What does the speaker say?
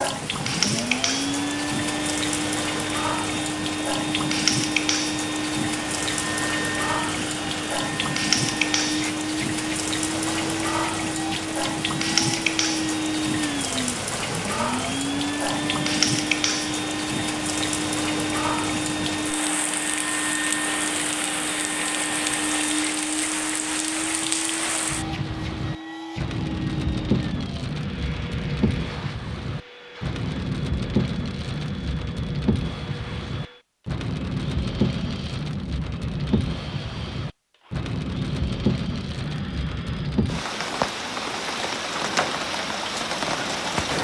(no speech)